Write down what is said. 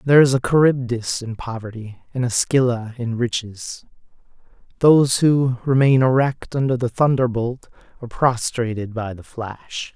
There is a Charybdis in poverty and a Scylla in riches. Those who remain erect under the thunderbolt are prostrated by the flash.